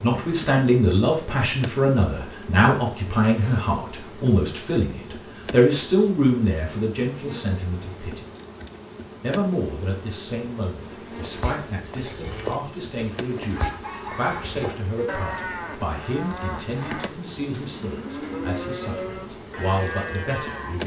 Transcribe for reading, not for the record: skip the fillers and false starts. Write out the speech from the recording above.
Notwithstanding the love-passion for another now occupying her heart, almost filling it, there is still room there for the gentle sentiment of pity. Never more than at this same moment, despite that distant, half-disdainful adjuring, vouchsafed to her at parting, by him intended to conceal his thoughts as his sufferings, while but the better